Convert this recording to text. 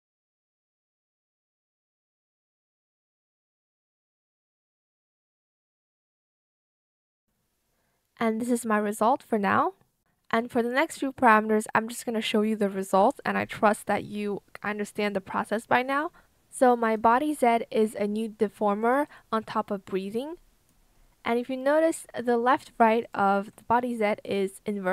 And this is my result for now. And for the next few parameters, I'm just going to show you the results, and I trust that you understand the process by now. So my body Z is a new deformer on top of breathing. And if you notice, the left right of the body Z is inverted.